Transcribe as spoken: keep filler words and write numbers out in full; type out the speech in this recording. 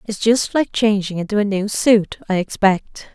It's just like changing into a new suit, I expect.